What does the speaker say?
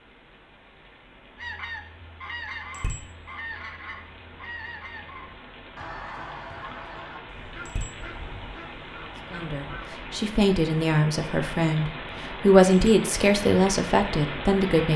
She fainted in the arms of her friend, who was indeed scarcely less affected than the good